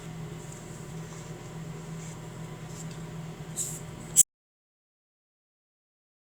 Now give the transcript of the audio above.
(no speech)